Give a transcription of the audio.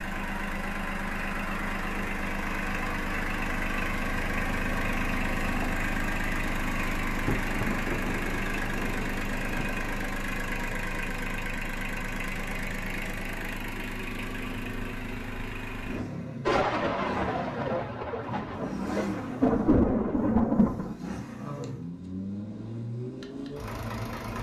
(no speech)